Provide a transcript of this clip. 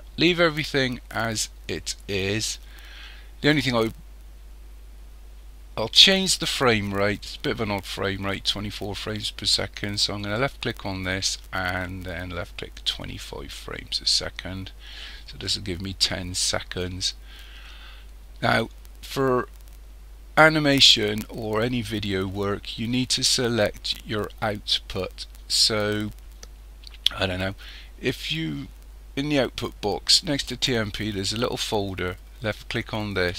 leave everything as it is. The only thing I'll change the frame rate. It's a bit of an odd frame rate, 24 frames per second, so I'm going to left click on this and then left click 25 frames a second, so this will give me 10 seconds. Now for animation or any video work, you need to select your output. So I don't know, if you in the output box next to TMP there's a little folder, left click on this